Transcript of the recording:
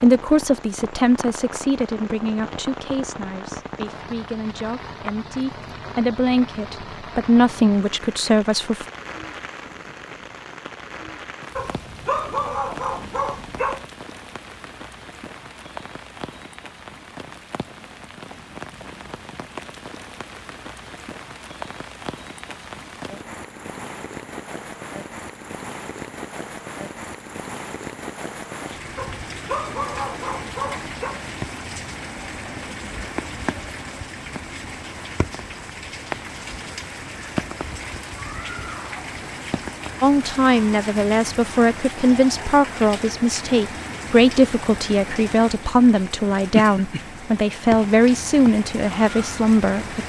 In the course of these attempts, I succeeded in bringing up 2 case knives, a 3-gallon jug, empty, and a blanket, but nothing which could serve us for long time, nevertheless, before I could convince Parker of his mistake. Great difficulty I prevailed upon them to lie down, when they fell very soon into a heavy slumber, a